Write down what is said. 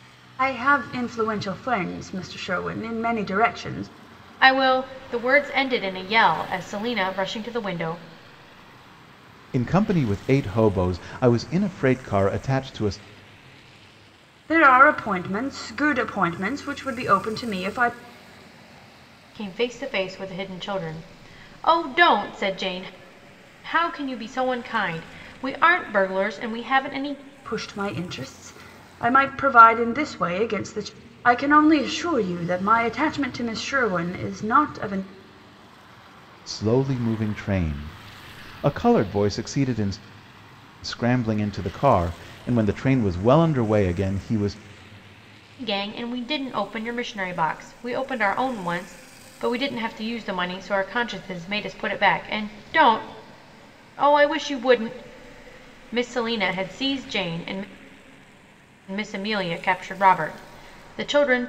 I have influential friends, Mr. Sherwin, in many directions. I will. The words ended in a yell as Selina, rushing to the window. In company with 8 hobos, I was in a freight car attached to a... There are appointments, good appointments, which would be open to me if I... Came face to face with the hidden children. Oh, don't, said Jane. How can you be so unkind? We aren't burglars, and we haven't any... Pushed my interests. I might provide in this way against the... I can only assure you that my attachment to Miss Sherwin is not of an... Slowly moving train. A colored boy succeeded in scrambling into the car, and when the train was well underway again, he was... Gang, and we didn't open your missionary box. We opened our own once, but we didn't have to use the money, so our consciences made us put it back. And don't... Oh, I wish you wouldn't. Miss Selina had seized Jane, and Miss Amelia captured Robert. The children